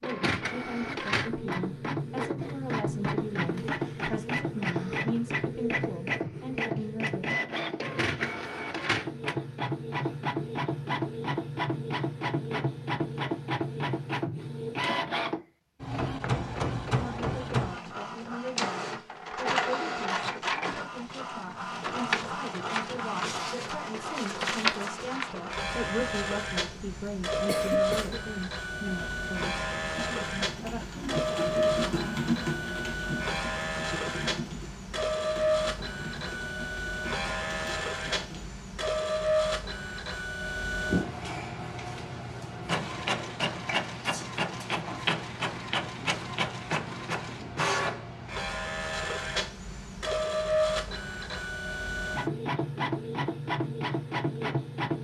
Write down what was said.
As if it were a lesson to be learned, presence of mind means keeping cool and having your wit. It would be lucky to be brave and do the right thing.